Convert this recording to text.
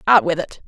Out with it.